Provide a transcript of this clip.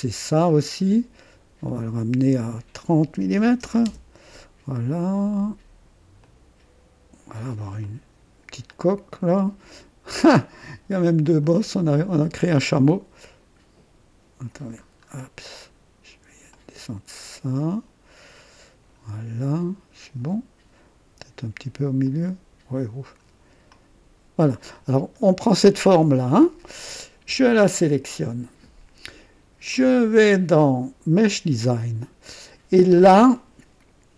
C'est ça aussi. On va le ramener à 30 mm. Voilà. On va avoir une petite coque là. Il y a même 2 bosses. On a créé un chameau. Attendez. Hop. Je vais descendre ça. Voilà. C'est bon. Peut-être un petit peu au milieu. Ouais, ouf. Voilà. Alors, on prend cette forme-là. Hein. Je la sélectionne. Je vais dans Mesh Design. Et là,